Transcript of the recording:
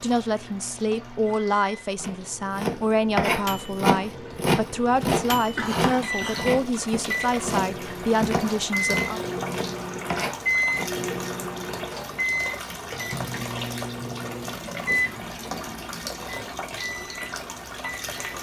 Do not let him sleep or lie facing the sun or any other powerful light, but throughout his life be careful that all his use of eyesight be under conditions of